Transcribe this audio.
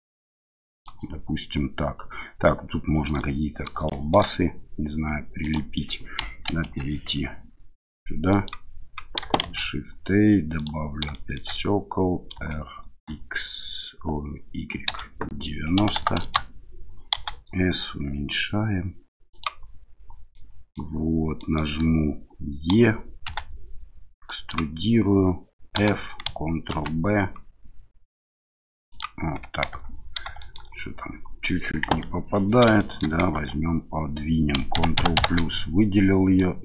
Допустим, так. Так, тут можно какие-то колбасы, не знаю, прилепить. Да, перейти сюда. Shift-A, добавлю опять Circle, Y90. S уменьшаем. Вот, нажму E. Экструдирую. F, Ctrl-B. Вот так. Что там? Чуть-чуть не попадает. Да, возьмем, подвинем. Ctrl+, выделил ее.